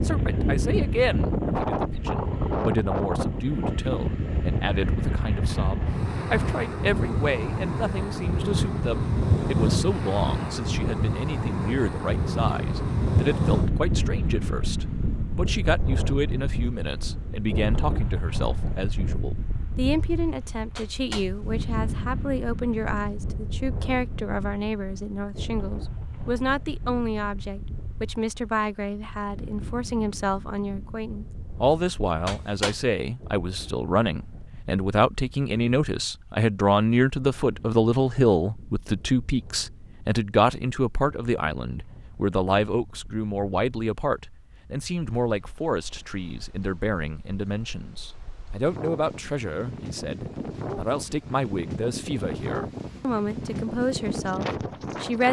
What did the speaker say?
Serpent, I say again, repeated the pigeon, but in a more subdued tone, and added with a kind of sob, I've tried every way, and nothing seems to suit them. It was so long since she had been anything near the right size that it felt quite strange at first. But she got used to it in a few minutes, and began talking to herself as usual. The impudent attempt to cheat you, which has happily opened your eyes to the true character of our neighbors at North Shingles, was not the only object which Mr. Bygrave had in forcing himself on your acquaintance. All this while, as I say, I was still running, and without taking any notice, I had drawn near to the foot of the little hill with the 2 peaks, and had got into a part of the island where the live oaks grew more widely apart, and seemed more like forest trees in their bearing and dimensions. I don't know about treasure, he said, but I'll stake my wig there's fever here. A moment to compose herself, she read